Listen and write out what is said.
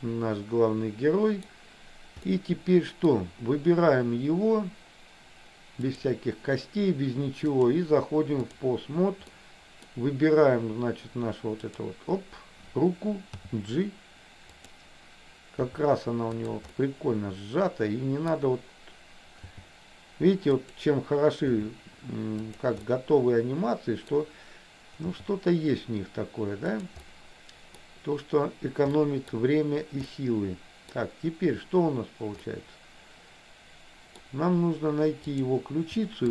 наш главный герой. И теперь что? Выбираем его без всяких костей, без ничего. И заходим в POS мод. Выбираем, значит, нашу вот эту вот, оп, руку G. Как раз она у него прикольно сжата. И не надо вот, видите, вот чем хороши, как готовые анимации, что, ну, что-то есть в них такое, да? То, что экономит время и силы. Так, теперь что у нас получается? Нам нужно найти его ключицу.